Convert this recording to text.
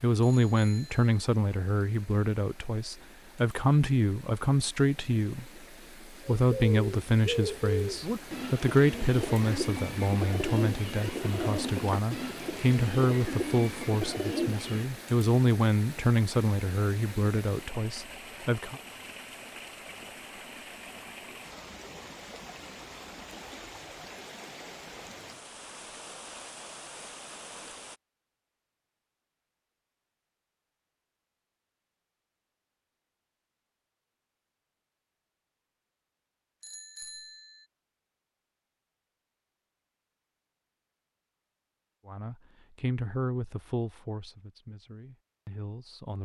It was only when, turning suddenly to her, he blurted out twice, "I've come to you, I've come straight to you," without being able to finish his phrase, that the great pitifulness of that lolling, tormented death in Costaguana came to her with the full force of its misery. It was only when, turning suddenly to her, he blurted out twice, "I've come..." Came to her with the full force of its misery. The hills on the